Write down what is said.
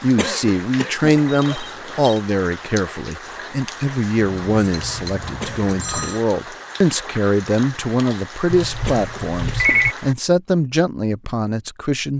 You see, we train them all very carefully, and every year one is selected to go into the world. Prince carried them to one of the prettiest platforms, and set them gently upon its cushioned